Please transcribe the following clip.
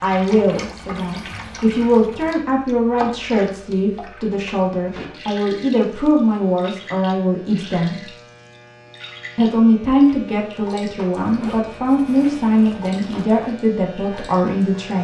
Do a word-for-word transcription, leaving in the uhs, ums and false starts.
I will, said I. If you will turn up your right shirt sleeve to the shoulder, I will either prove my words or I will eat them. I had only time to get the later one, but found no sign of them either at the depot or in the train.